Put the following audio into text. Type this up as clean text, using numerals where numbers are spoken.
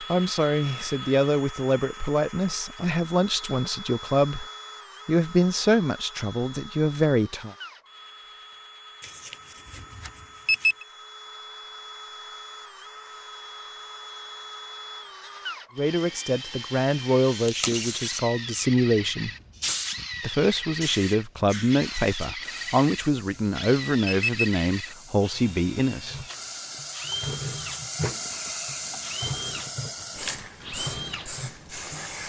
"I'm sorry," said the other with elaborate politeness. "I have lunched once at your club. You have been so much trouble that you are very tired." Raider extended the grand royal virtue which is called dissimulation. The first was a sheet of club note paper, on which was written over and over the name Halsey B. Innes.